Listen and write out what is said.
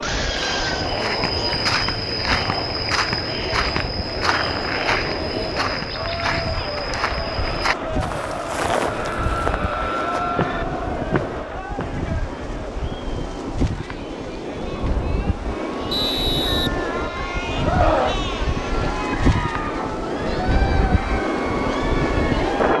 (no speech)